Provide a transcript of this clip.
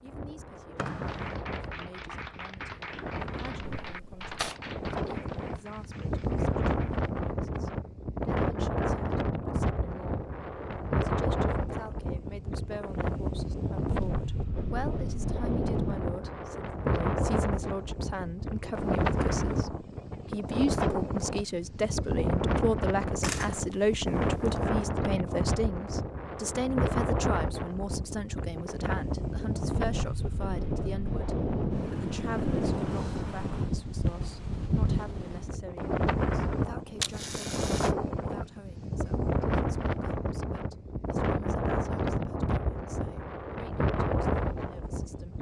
Even these petty irregularities and majors of calamity, imaginable in contrast, to equally exasperating with such consequences. Glenarvan shook his head, but said no more. As a gesture from Thalcave made them spur on their horses and run forward. "Well, it is time you did, my lord," said the boy, seizing his lordship's hand and covering it with kisses. He abused the poor mosquitoes desperately and deplored the lack of some acid lotion which would have eased the pain of their stings. Disdaining the feathered tribes when more substantial game was at hand, the hunters' first shots were fired into the underwood, but the travellers could not fall back on this loss, not having the necessary equipment. Thalcave jumped over without hurrying himself, taking his way backwards a bit, as long as the outside was about to go inside. Greatly reduced the nervous system.